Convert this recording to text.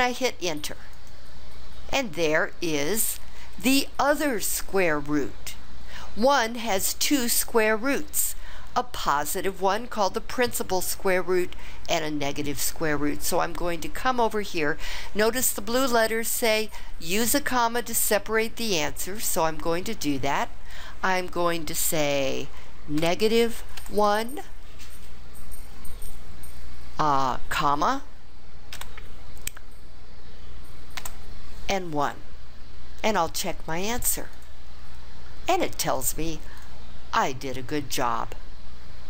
I hit enter. And there is the other square root. One has two square roots, a positive one called the principal square root and a negative square root. So I'm going to come over here. Notice the blue letters say use a comma to separate the answer, so I'm going to do that. I'm going to say -1, comma, and 1. And I'll check my answer. And it tells me I did a good job.